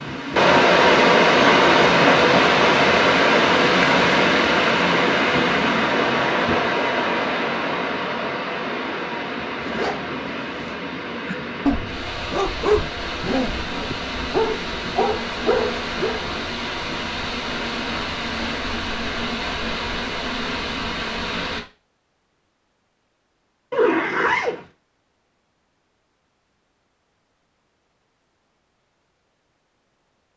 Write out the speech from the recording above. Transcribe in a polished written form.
(no speech)